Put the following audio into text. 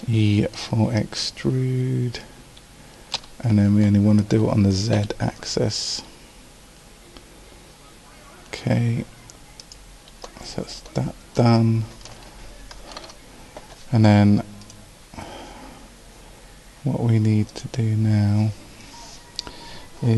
E4 extrude, and then we only want to do it on the Z axis. Okay, so that's that done. And then what we need to do now